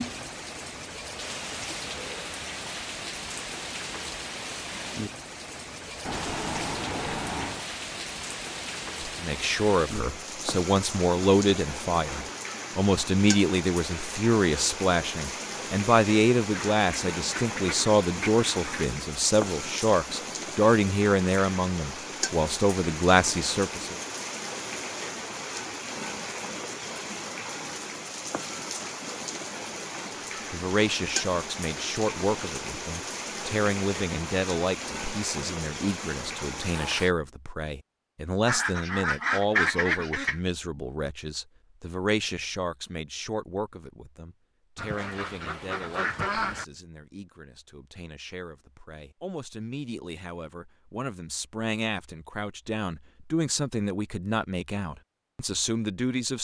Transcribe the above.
Make sure of her, so once more loaded and fired. Almost immediately there was a furious splashing, and by the aid of the glass I distinctly saw the dorsal fins of several sharks darting here and there among them, whilst over the glassy surface of the voracious sharks made short work of it with them, tearing living and dead alike to pieces in their eagerness to obtain a share of the prey. In less than a minute all was over with the miserable wretches. The voracious sharks made short work of it with them, tearing living and dead alike to pieces in their eagerness to obtain a share of the prey. Almost immediately, however, one of them sprang aft and crouched down, doing something that we could not make out. Assumed the duties of